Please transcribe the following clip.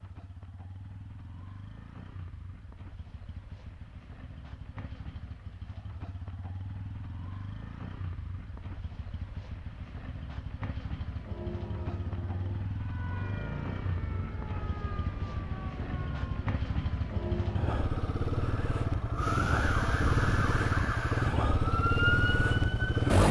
(no speech)